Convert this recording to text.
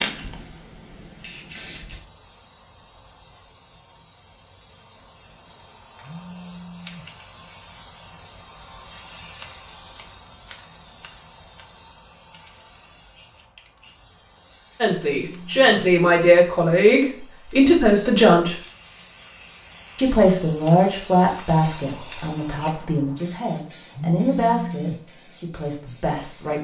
Gently, gently, my dear colleague, interposed the judge. She placed a large flat basket on the top of the image's head, and in the basket she placed the best ripe